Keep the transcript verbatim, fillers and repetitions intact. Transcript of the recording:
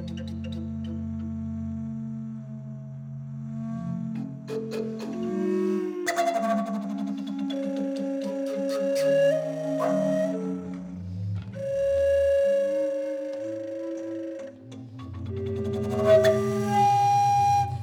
(no speech)